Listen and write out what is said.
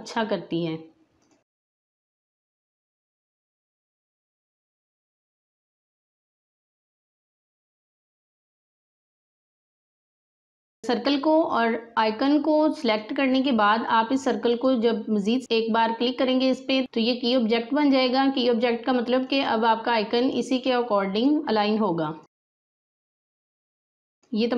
अच्छा करती हैं। सर्कल को और आइकन को सिलेक्ट करने के बाद आप इस सर्कल को जब मजीद एक बार क्लिक करेंगे इस पे, तो ये की ऑब्जेक्ट बन जाएगा। की ऑब्जेक्ट का मतलब कि अब आपका आइकन इसी के अकॉर्डिंग अलाइन होगा। ये